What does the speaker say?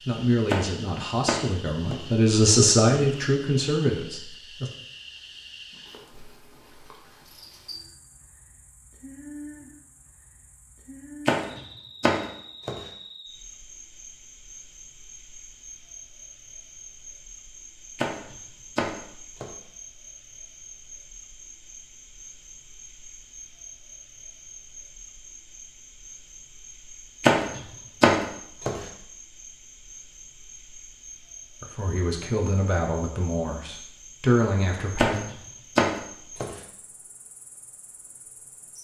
Not merely is it not hostile to government, but it is a society of true conservatives. For he was killed in a battle with the Moors, Stirling after